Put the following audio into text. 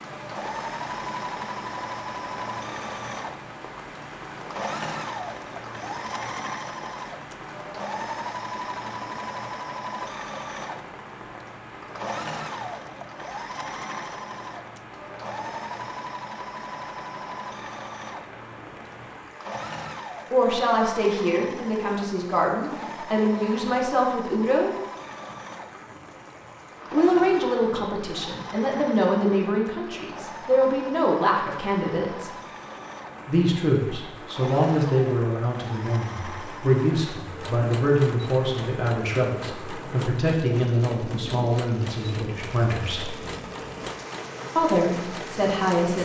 Or shall I stay here in the Countess's garden and amuse myself with Udo? We'll arrange a little competition and let them know in the neighboring countries. There'll be no lack of candidates. These troops, so long as they were allowed to remain, were useful by diverting the force of the Irish rebels and protecting in the north the small remnants of the British planters. Father, said Hyacinth,